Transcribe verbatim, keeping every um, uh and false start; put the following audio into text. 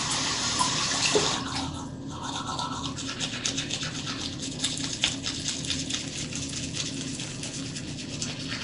(no speech)